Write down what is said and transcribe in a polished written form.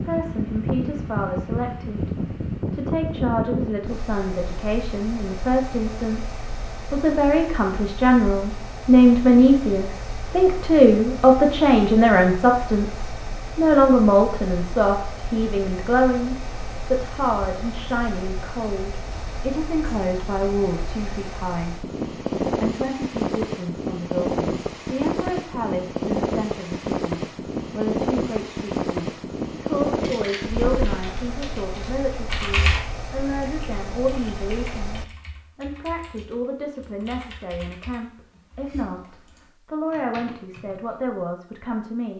person whom Peter's father selected to take charge of his little son's education in the first instance was a very accomplished general named Venetius. Think, too, of the change in their own substance, no longer molten and soft, heaving and glowing, but hard and shiny and cold. It is enclosed by a wall 2 feet high and 20 feet distant from the building. The Emperor's palace is in the centre of the city, where the 2 great streets meet. Schools are always to be organised into a sort of military school, and learned again all the evolutions, and practised all the discipline necessary in a camp. If not, the lawyer I went to said what there was would come to me.